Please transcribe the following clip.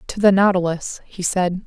"To the Nautilus," he said.